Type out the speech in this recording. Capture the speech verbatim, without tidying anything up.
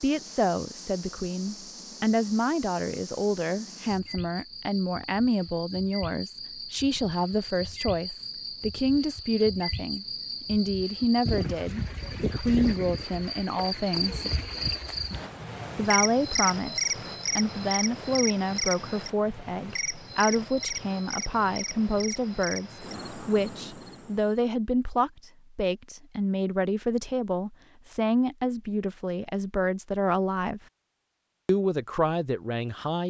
"Be it so," said the queen; "and as my daughter is older, handsomer, and more amiable than yours, she shall have the first choice." The king disputed nothing; indeed he never did; the queen ruled him in all things. The valet promised, and then Florina broke her fourth egg, out of which came a pie composed of birds, which, though they had been plucked, baked, and made ready for the table, sang as beautifully as birds that are alive. With a cry that rang high